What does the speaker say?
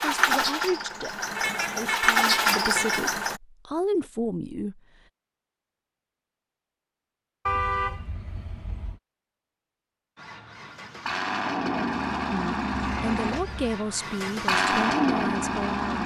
is the average depth ocean in the Pacific. I'll inform you. And the log gave us speed of 20 miles per hour.